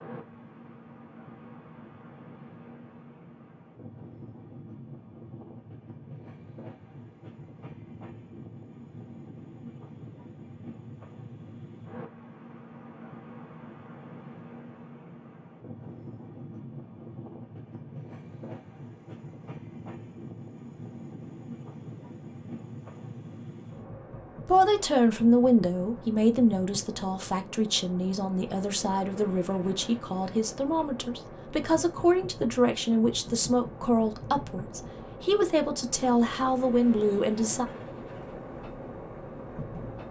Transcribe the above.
Before they turned from the window, he made them notice the tall factory chimneys on the other side of the river, which he called his thermometers, because according to the direction in which the smoke curled upwards, he was able to tell how the wind blew and decide